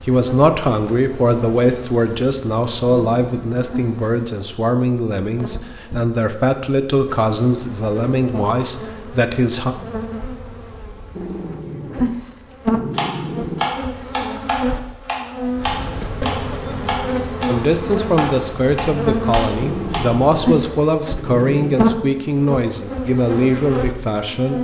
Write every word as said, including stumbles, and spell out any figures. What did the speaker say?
He was not hungry, for the wastes were just now so alive with nesting birds and swarming lemmings, and their fat little cousins, the lemming mice, that his hu- Some distance from the skirts of the colony, the moss was full of scurrying and squeaking noises, in a leisurely fashion,